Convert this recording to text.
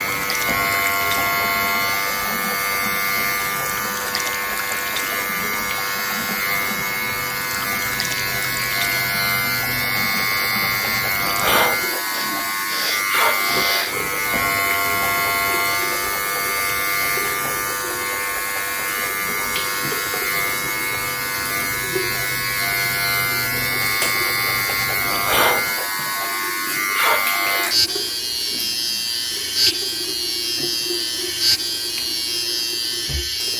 (no speech)